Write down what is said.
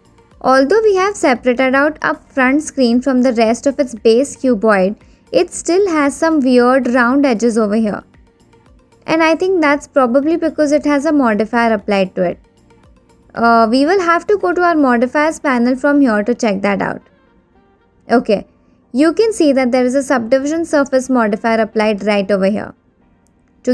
Although we have separated out a front screen from the rest of its base cuboid, it still has some weird round edges over here. And I think that's probably because it has a modifier applied to it. We will have to go to our modifiers panel from here to check that out. Okay, you can see that there is a subdivision surface modifier applied right over here. To